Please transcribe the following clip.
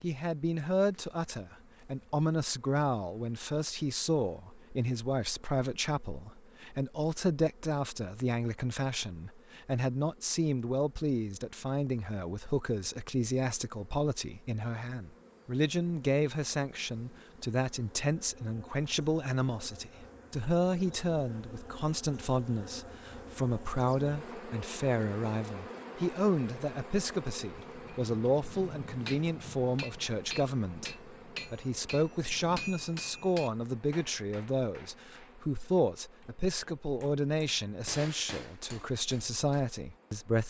He had been heard to utter an ominous growl when first he saw, in his wife's private chapel, an altar decked after the Anglican fashion, and had not seemed well pleased at finding her with Hooker's Ecclesiastical Polity in her hand. Religion gave her sanction to that intense and unquenchable animosity. To her he turned with constant fondness from a prouder and fairer rival. He owned that episcopacy was a lawful and convenient form of church government, but he spoke with sharpness and scorn of the bigotry of those who thought episcopal ordination essential to Christian society. His breath